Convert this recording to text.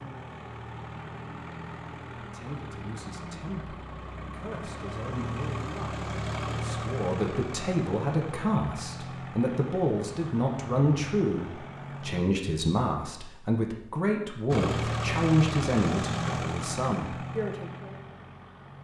Tempted to lose his temper, cursed as only he swore that the table had a cast, and that the balls did not run true, changed his mast, and with great warmth challenged his enemy to battle the sun.